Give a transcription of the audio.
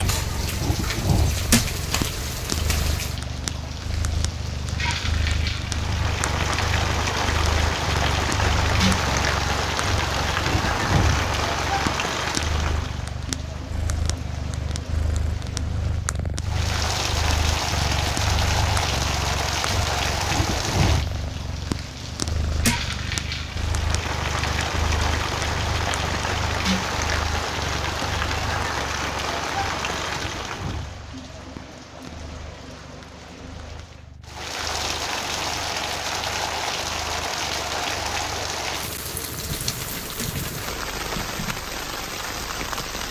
(no speech)